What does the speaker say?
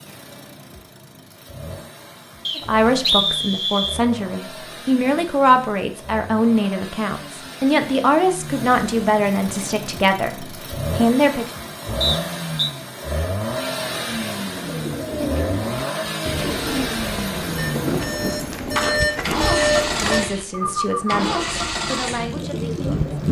Irish books in the 4th century. He merely corroborates our own native accounts. And yet the artists could not do better than to stick together. Hand their pictures. Resistance to its members, for the language of the